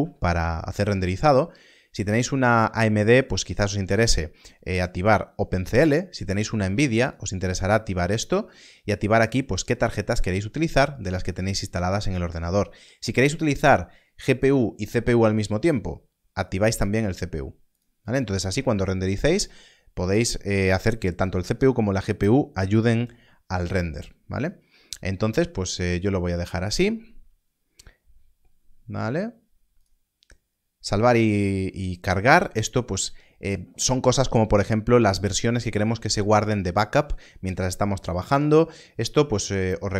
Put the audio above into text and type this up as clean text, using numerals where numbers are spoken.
para hacer renderizado. Si tenéis una AMD, pues quizás os interese activar OpenCL. Si tenéis una Nvidia, os interesará activar esto y activar aquí pues qué tarjetas queréis utilizar de las que tenéis instaladas en el ordenador. Si queréis utilizar GPU y CPU al mismo tiempo, activáis también el CPU. ¿Vale? Entonces así cuando rendericéis podéis hacer que tanto el CPU como la GPU ayuden al render. ¿Vale? Entonces pues yo lo voy a dejar así. ¿Vale? Salvar y cargar, esto pues son cosas como por ejemplo las versiones que queremos que se guarden de backup mientras estamos trabajando. Esto pues os recomiendo